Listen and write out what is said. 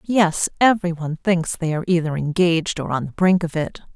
Yes, everyone thinks they are either engaged or on the brink of it.